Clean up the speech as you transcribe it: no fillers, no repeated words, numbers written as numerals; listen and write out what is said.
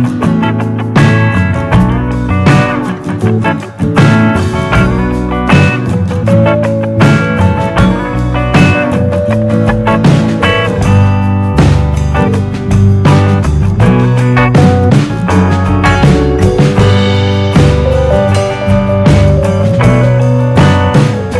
(no speech)